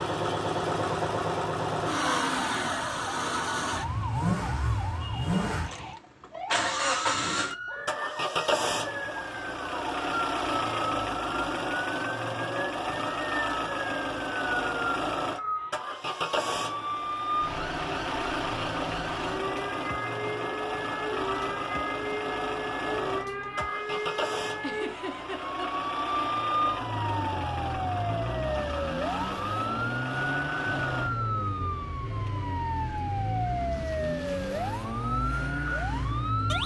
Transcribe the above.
(no speech)